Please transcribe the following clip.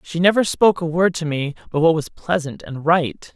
She never spoke a word to me but what was pleasant and right.